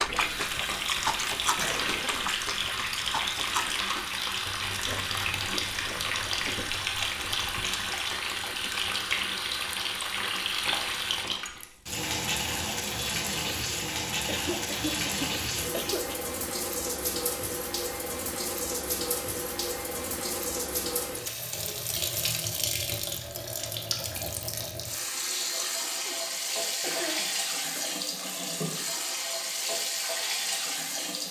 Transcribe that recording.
(no speech)